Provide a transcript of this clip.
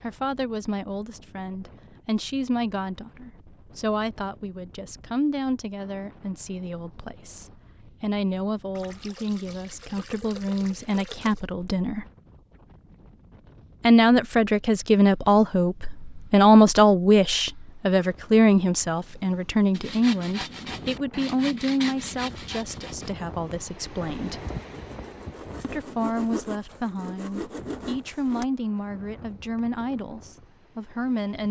Her father was my oldest friend, and she's my goddaughter, so I thought we would just come down together and see the old place. And I know of old you can give us comfortable rooms and a capital dinner." And now that Frederick has given up all hope, and almost all wish, of ever clearing himself and returning to England, it would be only doing myself justice to have all this explained. Winter Farm was left behind, each reminding Margaret of German idyls, of Hermann and